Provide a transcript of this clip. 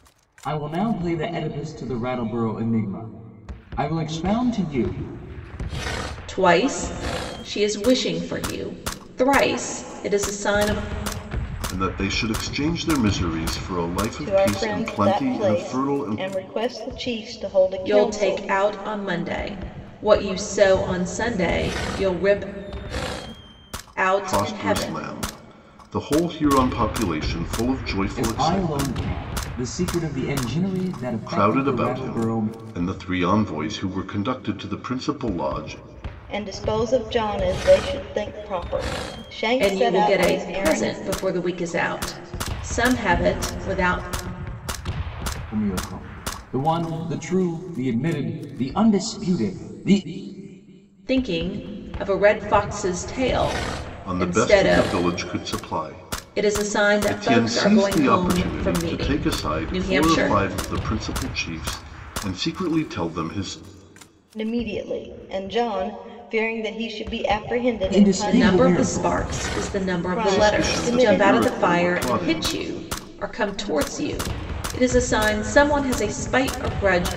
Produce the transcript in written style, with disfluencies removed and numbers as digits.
I will now play the Oedipus to the Rattleboro enigma. I will expound to you. Twice, she is wishing for you. Thrice, it is a sign of... And that they should exchange their miseries for a life of peace and plenty and a fertile... And request the chiefs to hold a council. You'll take out on Monday. What you sow on Sunday, you'll rip out in heaven. Land. The whole Huron population full of joyful excitement. The secret of the enginery that crowded about him, and the 3 envoys who were conducted to the principal lodge, and dispose of John as they should think proper. Shanks and you will get a present before the week is out. Some have it without... The one, the true, the admitted, the undisputed, the... Thinking of a red fox's tail on the instead best of the village could supply. It is a sign that folks are going home from meeting. To take aside New Hampshire. 4 or 5 of the principal chiefs and secretly tell them his... Immediately, and John, fearing that he should be apprehended... The number of the sparks is the number of the letters. Jump out of the fire and hit you, or come towards you. It is a sign someone has a spite or grudge